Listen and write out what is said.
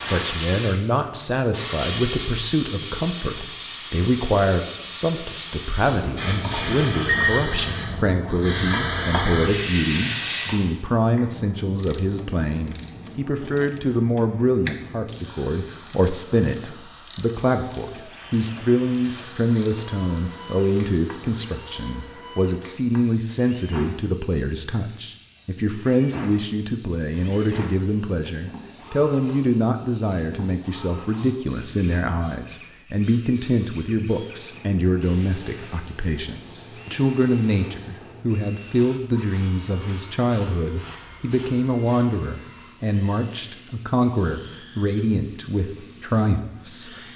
Such men are not satisfied with the pursuit of comfort. They require sumptuous depravity and splendid corruption. Tranquillity and poetic beauty being the prime essentials of his playing, he preferred to the more brilliant harpsichord or spinet the clavichord, whose thrilling, tremulous tone, owing to its construction, was exceedingly sensitive to the player's touch. If your friends wish you to play in order to give them pleasure, tell them you do not desire to make yourself ridiculous in their eyes, and be content with your books and your domestic occupations. Children of nature, who had filled the dreams of his childhood, he became a wanderer, and marched a conqueror, radiant with triumphs.